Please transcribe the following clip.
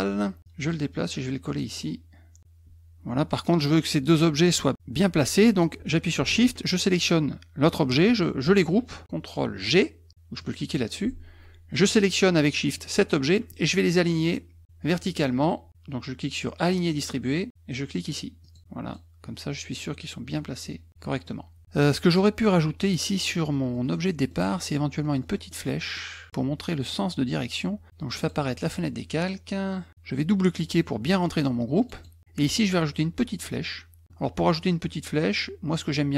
Je le déplace et je vais le coller ici. Voilà, par contre je veux que ces deux objets soient bien placés, donc j'appuie sur Shift, je sélectionne l'autre objet, je les groupe, CTRL G, ou je peux cliquer là-dessus, je sélectionne avec Shift cet objet, et je vais les aligner verticalement, donc je clique sur Aligner, distribuer, et je clique ici. Voilà, comme ça je suis sûr qu'ils sont bien placés correctement. Ce que j'aurais pu rajouter ici sur mon objet de départ, c'est éventuellement une petite flèche pour montrer le sens de direction. Donc je fais apparaître la fenêtre des calques, je vais double-cliquer pour bien rentrer dans mon groupe, et ici je vais rajouter une petite flèche. Alors pour rajouter une petite flèche, moi ce que j'aime bien